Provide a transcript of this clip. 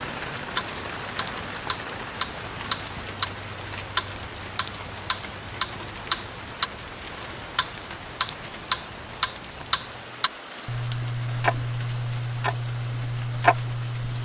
(no speech)